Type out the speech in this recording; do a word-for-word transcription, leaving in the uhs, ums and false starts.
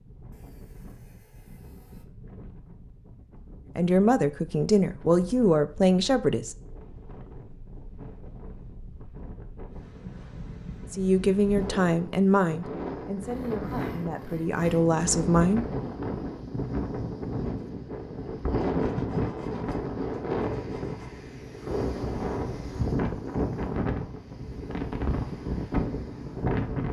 And your mother cooking dinner while you are playing shepherdess. See you giving your time and mind and setting your heart in that pretty idle lass of mine.